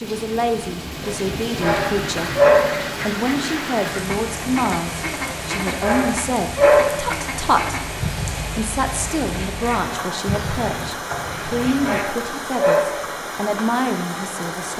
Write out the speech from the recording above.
She was a lazy, disobedient creature, and when she heard the Lord's commands, she had only said, "Tut, tut," and sat still on the branch where she had perched, preening her pretty feathers and admiring her silver